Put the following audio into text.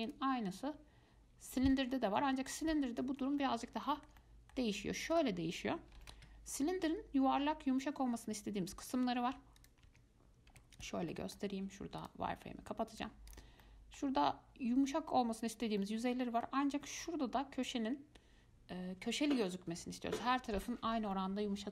aynısı silindirde de var. Ancak silindirde bu durum birazcık daha değişiyor. Şöyle değişiyor. Silindirin yuvarlak, yumuşak olmasını istediğimiz kısımları var. Şöyle göstereyim. Şurada wireframe'i kapatacağım. Şurada yumuşak olmasını istediğimiz yüzeyleri var. Ancak şurada da köşenin köşeli gözükmesini istiyoruz. Her tarafın aynı oranda yumuşak